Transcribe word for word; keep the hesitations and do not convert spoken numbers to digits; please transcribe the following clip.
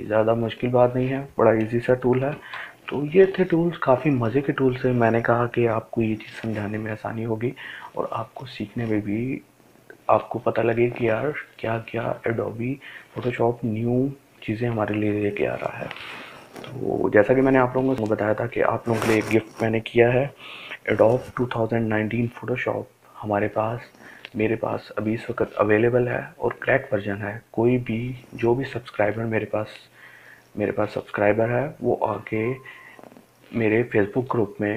ज़्यादा मुश्किल बात नहीं है, बड़ा इजी सा टूल है। तो ये थे टूल्स, काफ़ी मज़े के टूल्स हैं। मैंने कहा कि आपको ये चीज़ समझाने में आसानी होगी और आपको सीखने में भी आपको पता लगे कि यार क्या क्या एडोबी फोटोशॉप न्यू चीज़ें हमारे लिए लेके आ रहा है। तो जैसा कि मैंने आप लोगों को बताया था कि आप लोगों के लिए एक गिफ्ट मैंने किया है, adobe two thousand nineteen Photoshop हमारे पास मेरे पास अभी इस वक्त अवेलेबल है और क्रैक वर्जन है। कोई भी जो भी सब्सक्राइबर मेरे पास मेरे पास सब्सक्राइबर है वो आके मेरे फेसबुक ग्रुप में